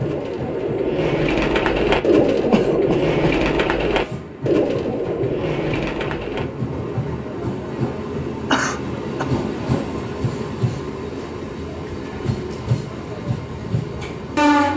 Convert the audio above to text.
(no speech)